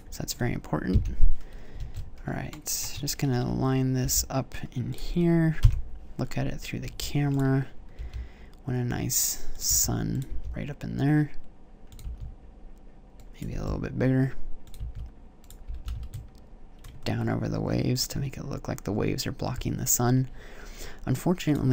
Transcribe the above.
So that's very important. All right, just gonna line this up in here. Look at it through the camera. Want a nice sun right up in there. Maybe a little bit bigger. Down over the waves to make it look like the waves are blocking the sun. Unfortunately,